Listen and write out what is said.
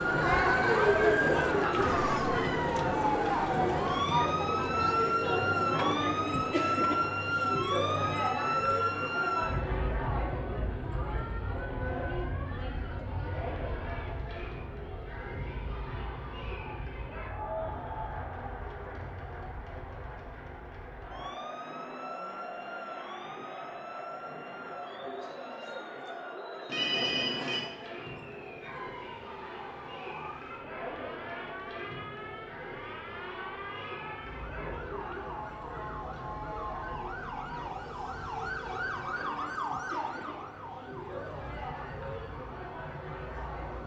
(no speech)